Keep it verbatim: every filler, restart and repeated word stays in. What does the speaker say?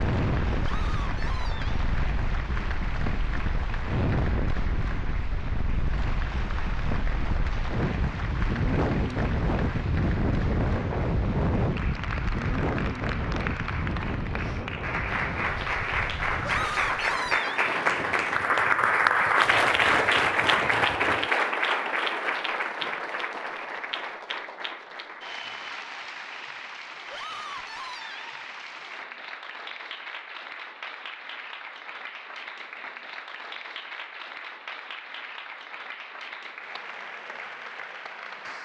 (no speech)